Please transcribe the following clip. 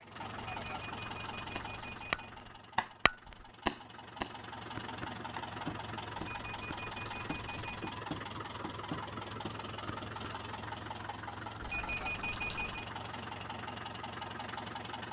(no speech)